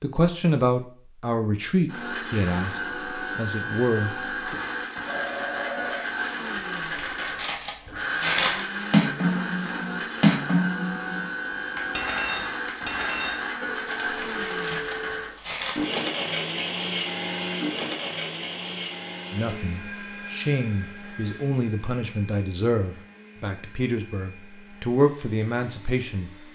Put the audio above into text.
The question about our retreat, he had asked, as it were. Nothing. Shame is only the punishment I deserve. Back to Petersburg, to work for the emancipation